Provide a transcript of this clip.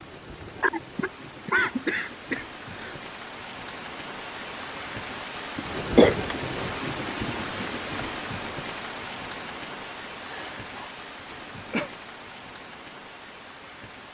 (no speech)